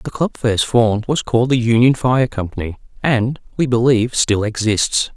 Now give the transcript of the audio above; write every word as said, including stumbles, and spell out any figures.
The club first formed was called the Union Fire Company, and, we believe, still exists.